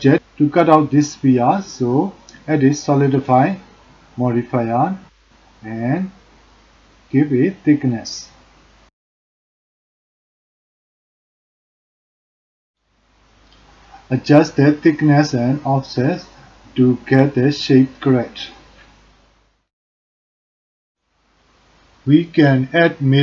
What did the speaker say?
jet to cut out this VR. So edit solidify modifier and give a thickness. Adjust the thickness and offset to get the shape correct. We can add